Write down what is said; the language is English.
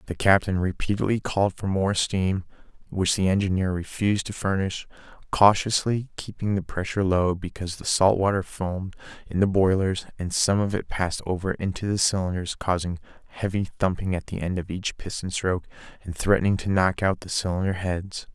The captain repeatedly called for more steam, which the engineer refused to furnish, cautiously keeping the pressure low because the salt water foamed in the boilers and some of it passed over into the cylinders, causing heavy thumping at the end of each piston stroke and threatening to knock out the cylinder heads.